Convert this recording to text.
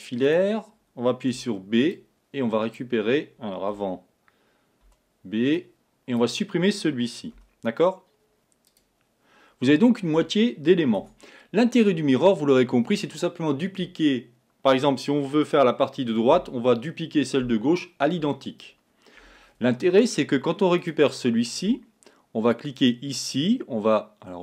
filaire. On va appuyer sur B et on va récupérer, alors avant B, et on va supprimer celui-ci. D'accord? Vous avez donc une moitié d'éléments. L'intérêt du mirror, vous l'aurez compris, c'est tout simplement dupliquer. Par exemple, si on veut faire la partie de droite, on va dupliquer celle de gauche à l'identique. L'intérêt, c'est que quand on récupère celui-ci, on va cliquer ici, on va... Alors,